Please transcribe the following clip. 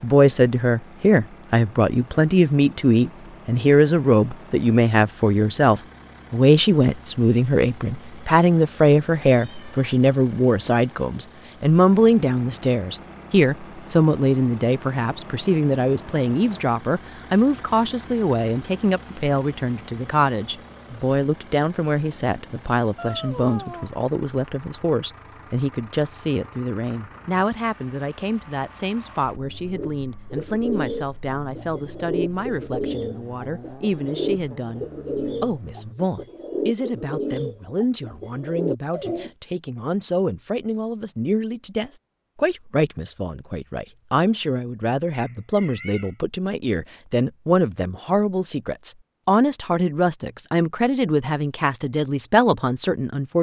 The boy said to her, "Here, I have brought you plenty of meat to eat, and here is a robe that you may have for yourself." Away she went, smoothing her apron, patting the fray of her hair, for she never wore side combs, and mumbling down the stairs. Here, somewhat late in the day perhaps, perceiving that I was playing eavesdropper, I moved cautiously away, and taking up the pail, returned to the cottage. The boy looked down from where he sat to the pile of flesh and bones which was all that was left of his horse, and he could just see it through the rain. Now it happened that I came to that same spot where she had leaned, and flinging myself down, I fell to studying my reflection in the water, even as she had done. "Oh, Miss Vaughan, is it about them Wellands you're wandering about and taking on so, and frightening all of us nearly to death? Quite right, Miss Vaughan, quite right. I'm sure I would rather have the plumber's label put to my ear than one of them horrible secrets. Honest-hearted rustics, I am credited with having cast a deadly spell upon certain unfortunate